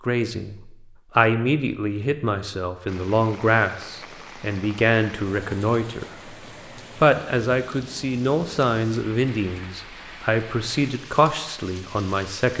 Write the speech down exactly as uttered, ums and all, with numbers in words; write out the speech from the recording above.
grazing. I immediately hid myself in the long grass and began to reconnoiter, but as I could see no signs of Indians, I proceeded cautiously on my second